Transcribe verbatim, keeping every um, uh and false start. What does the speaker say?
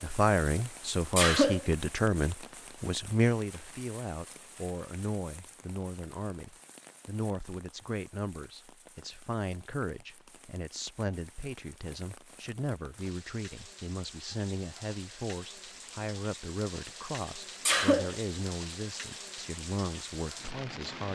The firing, so far as he could determine, was merely to feel out or annoy the Northern Army. The North, with its great numbers, its fine courage, and its splendid patriotism, should never be retreating. They must be sending a heavy force higher up the river to cross, where there is no resistance. Your lungs work twice as hard